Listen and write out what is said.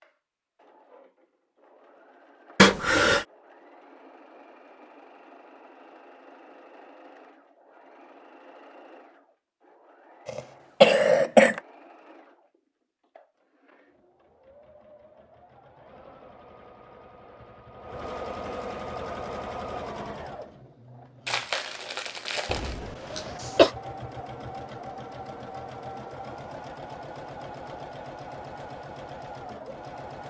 (no speech)